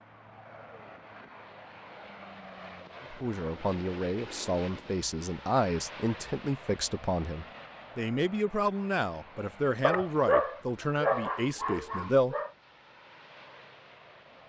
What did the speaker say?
Composure upon the array of solemn faces and eyes intently fixed upon him. They may be a problem now, but if they're handled right, they'll turn out to be ace spacemen.